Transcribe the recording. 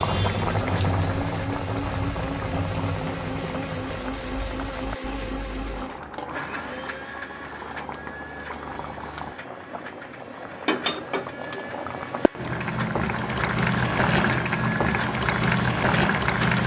(no speech)